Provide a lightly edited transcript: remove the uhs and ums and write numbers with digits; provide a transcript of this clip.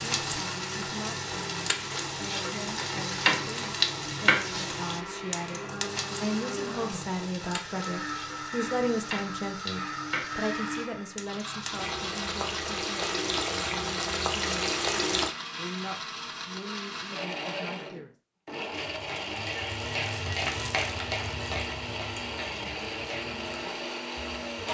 If not, then everything, she added. I mustn't hold sadly about Frederick. He's letting his time gently, but I can see that Mr. Lennox himself has been both attention to you and encouraging you. Enough. Naming it even is my dearest.